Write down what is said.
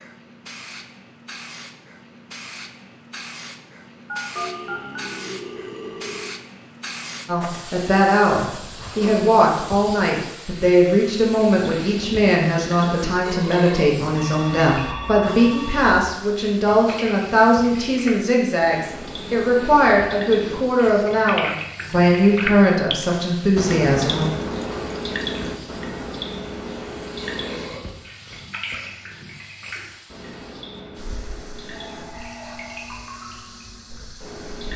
At that hour, he had walked all night. They had reached a moment when each man has not the time to meditate on his own death. By the beaten paths, which indulged in 1,000 teasing zigzags, it required a good quarter of an hour. By a new current of such enthusiasm.